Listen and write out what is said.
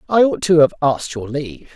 I ought to have asked your leave.